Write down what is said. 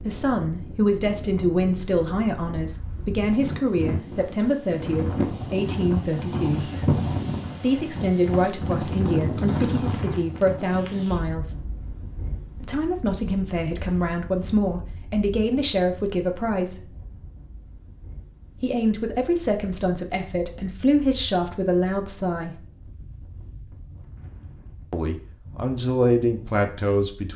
The son, who was destined to win still higher honors, began his career September 30th, 1832. These extended right across India from city to city for 1,000 miles. The time of Nottingham Fair had come round once more, and again the sheriff would give a prize. He aimed with every circumstance of effort and flew his shaft with a loud sigh. Undulating plateaus between